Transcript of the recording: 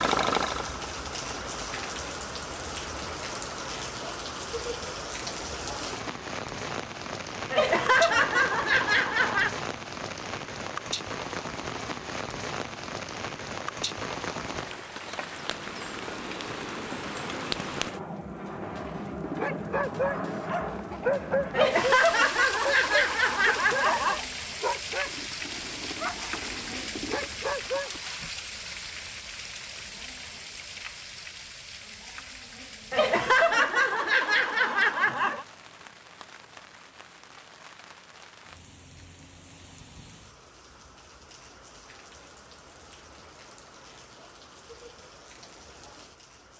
(no speech)